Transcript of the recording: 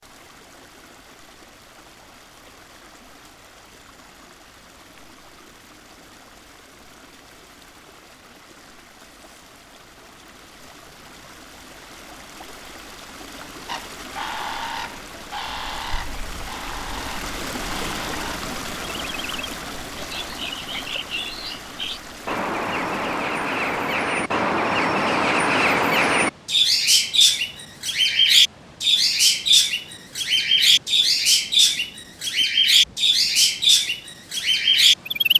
(no speech)